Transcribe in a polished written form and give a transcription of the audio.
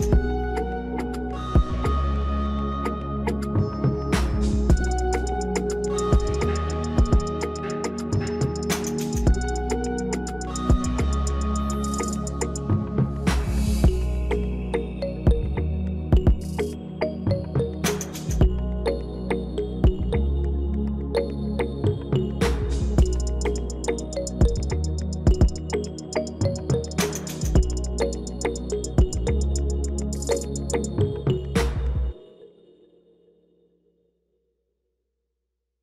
(no speech)